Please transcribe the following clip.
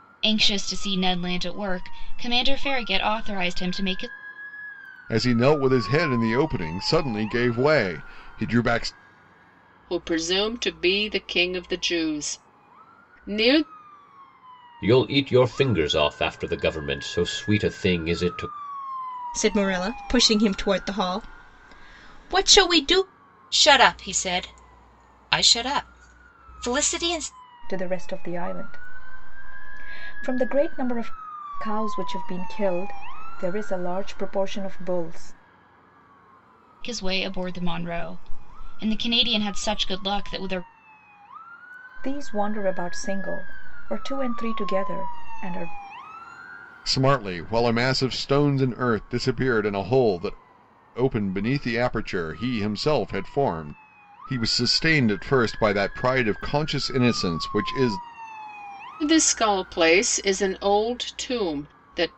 Anxious to see Ned Land at work, Commander Farragut authorized him to make it. As he knelt with his head in the opening, suddenly gave way. He drew back. Who presumed to be the King of the Jews. Near. You'll eat your fingers off after the government, so sweet a thing is it to... said Marilla, pushing him toward the hall. What shall we do? Shut up, he said. I shut up. Felicity and... to the rest of the island. From the great number of cows which have been killed, there is a large proportion of bulls. His way aboard the Monroe, and the Canadian had such good luck that with her... These wander about single, or 2 and 3 together, and are... Smartly, while a mass of stones and earth disappeared in a hole that opened beneath the aperture he himself had formed. He was sustained at first by that pride of conscious innocence which is... This skull place is an old tomb that